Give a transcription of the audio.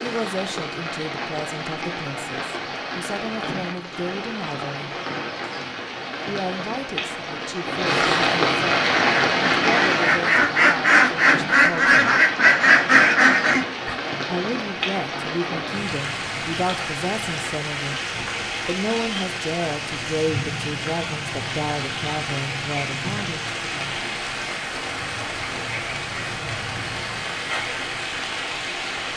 He was ushered into the presence of the princess, who sat on a throne of gold and ivory. "We are invited," said the chief ruler, and together with those of "I would regret to leave my kingdom without possessing some of it, but no one has dared to brave the 2 dragons that guard the cavern where they found it."